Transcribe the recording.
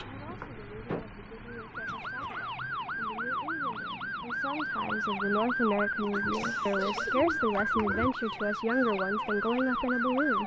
Sometimes of the North American Review, there was scarcely less an adventure to us younger ones than going up in a balloon.